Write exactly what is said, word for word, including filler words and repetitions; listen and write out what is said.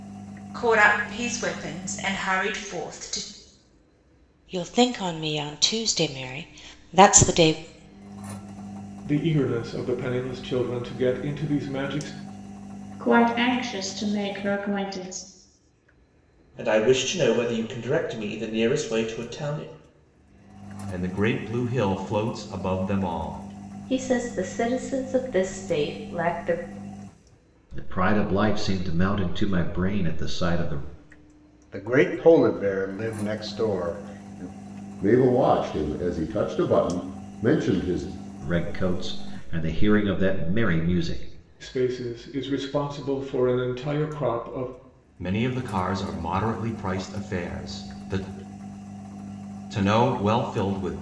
caught up his weapons, and hurried forth to... You'll think on me on Tuesday, Mary. That's the day... The eagerness of the penniless children to get into these magics... Quite anxious to make her acquaintance. And I wish to know whether you can direct me the nearest way to a town... And the great blue hill floats above them all. He says the citizens of this state lack the... The pride of life seemed to mount into my brain at the sight of the... The great polar bear lived next door. Mabel watched him as he touched a button, mentioned his red coats, and the hearing of that merry music. Spaces is responsible for an entire crop of... Many of the cars are moderately priced affairs. The Tonneau well filled with